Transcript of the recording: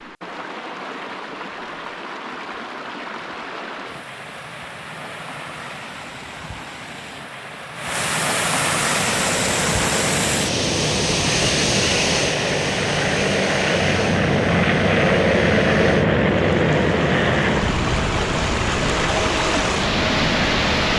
(no speech)